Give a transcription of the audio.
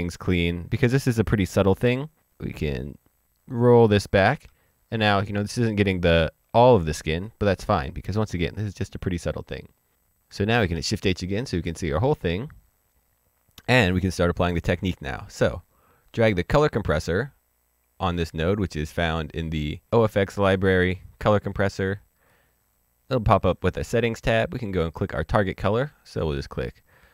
things clean, because this is a pretty subtle thing. We can roll this back, and now, you know, this isn't getting all of the skin, but that's fine, because once again, this is just a pretty subtle thing. So now we can hit Shift H again so we can see our whole thing, and we can start applying the technique now. So drag the color compressor on this node, which is found in the OFX library color compressor. It'll pop up with a settings tab. We can go and click our target color. So we'll just click